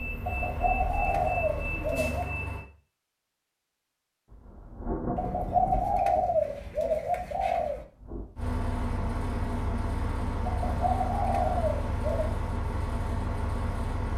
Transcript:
(no speech)